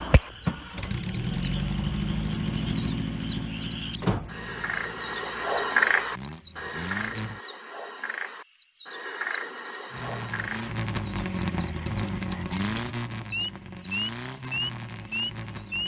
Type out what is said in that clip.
(no speech)